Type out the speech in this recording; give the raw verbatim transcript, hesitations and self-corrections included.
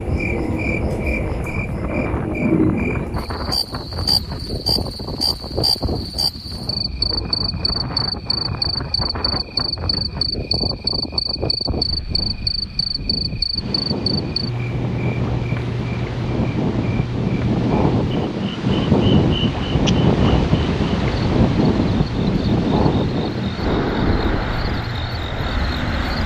(no speech)